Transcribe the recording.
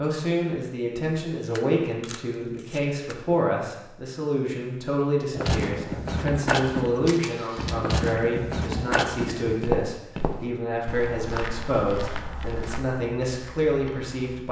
So soon as the attention is awakened to the case before us, this illusion totally disappears. Transcendental illusion, on the contrary, does not cease to exist, even after it has been exposed, and it's nothingness clearly perceived by